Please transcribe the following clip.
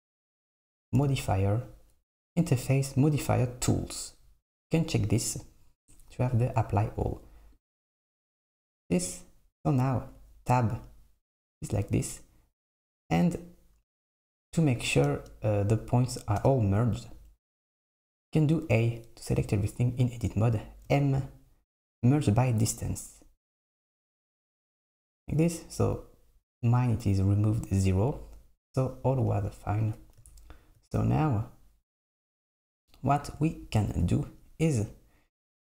modifier, interface modifier tools. You can check this to have the apply all. So now tab is like this, and to make sure the points are all merged, you can do A to select everything in edit mode, M merge by distance, like this. So mine it is removed 0, so all was fine. So now what we can do is